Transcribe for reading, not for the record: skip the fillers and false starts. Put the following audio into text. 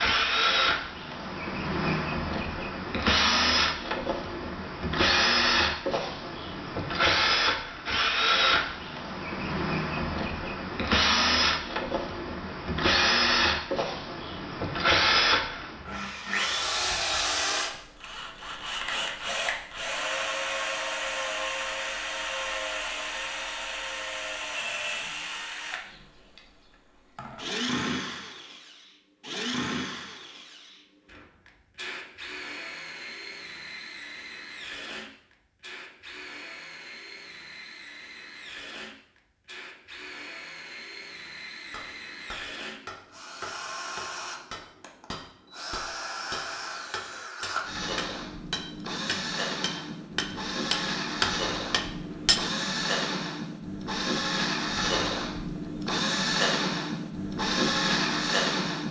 (no speech)